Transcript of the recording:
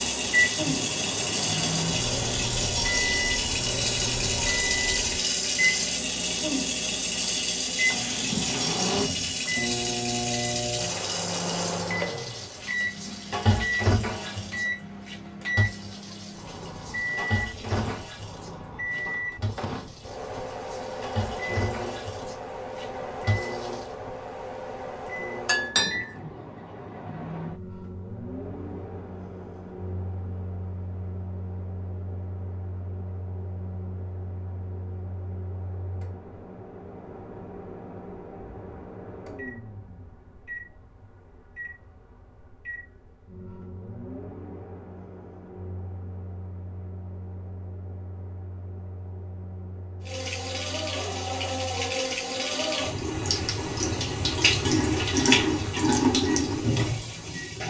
(no speech)